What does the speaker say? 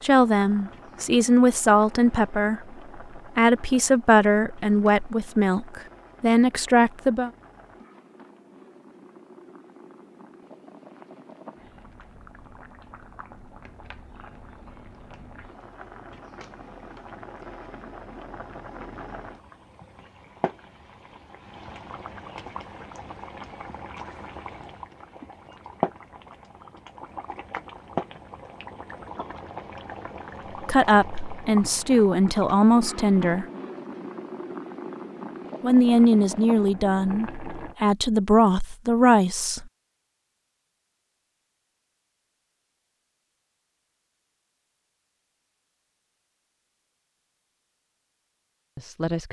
Shell them, season with salt and pepper. Add a piece of butter and wet with milk. Then extract the bone. Cut up and stew until almost tender. When the onion is nearly done, add to the broth the rice. Let us